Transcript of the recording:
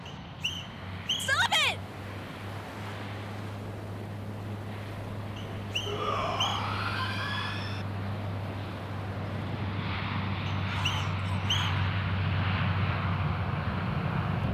Stop it!